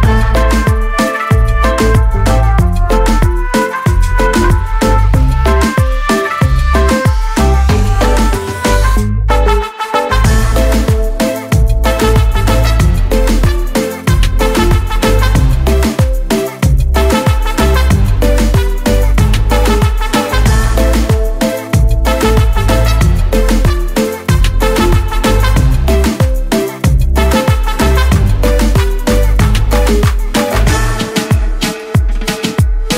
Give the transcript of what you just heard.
(no speech)